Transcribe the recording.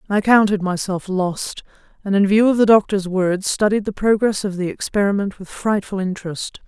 I counted myself lost, and in view of the doctor's words studied the progress of the experiment with frightful interest.